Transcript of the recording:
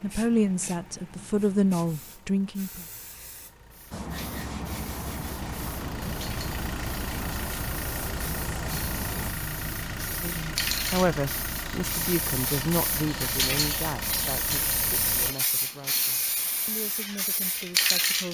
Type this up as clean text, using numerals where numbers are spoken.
Napoleon sat at the foot of the knoll, drinking. However, Mr. Buchan does not leave us in any doubt about his particular method of writing. Only a significantly respectable